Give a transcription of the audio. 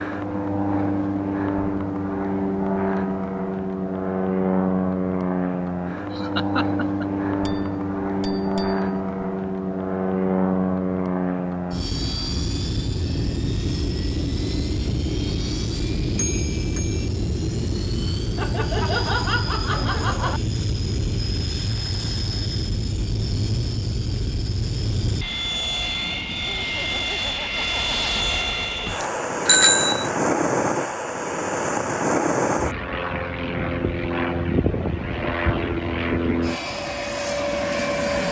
(no speech)